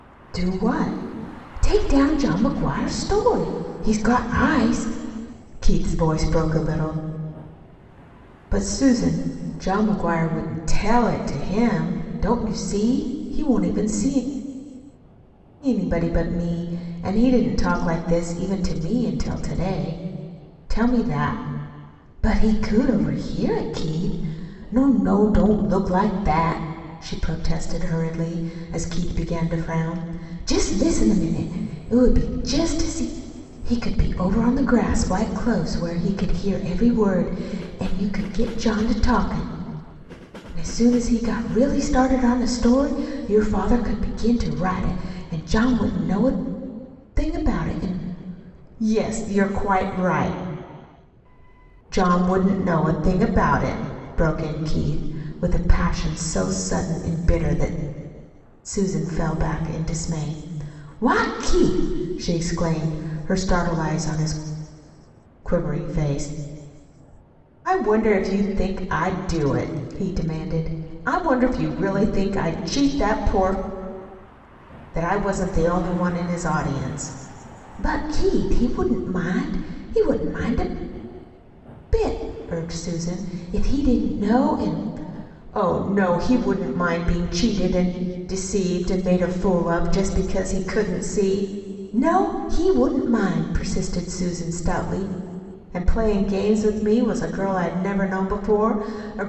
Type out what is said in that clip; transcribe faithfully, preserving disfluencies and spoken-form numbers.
Do what? Take down John McGuire's story. He's got eyes. Keith's voice broke a little. But Susan, John McGuire wouldn't tell it to him. Don't you see? He won't even see anybody but me, and he didn't talk like this even to me until today. Tell me that. But he could overhear it, Keith. No, no, don't look like that, she protested hurriedly as Keith began to frown. Just listen a minute. It would be just as he, he could be over on the grass right close where he could hear every word, and you could get John to talking. And as soon as he got really started on the story, your father could begin to write it, and John wouldn't know a thing about it. And yes, you're quite right. John wouldn't know a thing about it, broke in Keith, with a passion so sudden and bitter that Susan fell back in dismay. Why, Keith, she exclaimed, her startled eyes on his quivering face. I wonder if you think I'd do it, he demanded. I wonder if you really think I'd cheat that poor... that I wasn't the only one in his audience. But Keith, he wouldn't mind. He wouldn't mind a bit, urged Susan, if he didn't know and... Oh, no, he wouldn't mind being cheated and deceived and made a fool of just because he couldn't see. No, he wouldn't mind, persisted Susan stoutly. And playing games with me was a girl I'd never known before, a